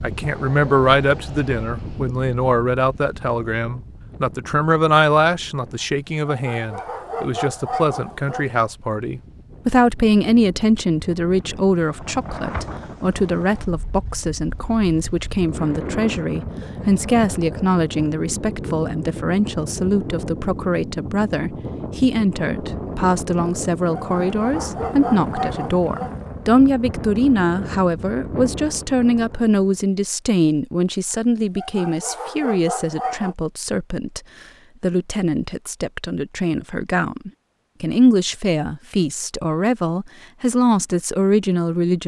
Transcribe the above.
I can't remember right up to the dinner when Leonora read out that telegram. Not the tremor of an eyelash, not the shaking of a hand. It was just a pleasant country house party. Without paying any attention to the rich odor of chocolate, or to the rattle of boxes and coins which came from the treasury, and scarcely acknowledging the respectful and deferential salute of the procurator brother, he entered, passed along several corridors, and knocked at a door. Doña Victorina, however, was just turning up her nose in disdain when she suddenly became as furious as a trampled serpent. The lieutenant had stepped on the train of her gown. An English fair, feast, or revel has lost its original religious